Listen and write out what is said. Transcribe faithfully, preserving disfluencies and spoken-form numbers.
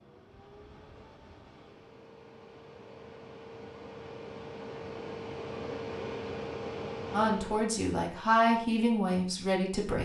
On towards you like high heaving waves ready to break.